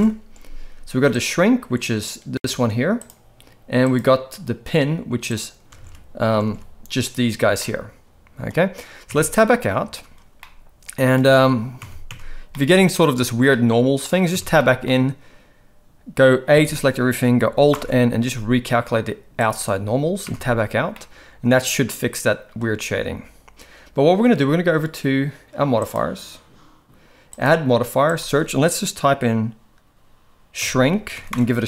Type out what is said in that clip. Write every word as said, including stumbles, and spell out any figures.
So we got the shrink, which is this one here, and we got the pin, which is um, just these guys here. Okay, so let's tab back out. And um, if you're getting sort of this weird normals thing, just tab back in, go A to select everything, go Alt N, and just recalculate the outside normals and tab back out. And that should fix that weird shading. But what we're gonna do, we're gonna go over to our modifiers, add modifier, search, and let's just type in shrink and give it a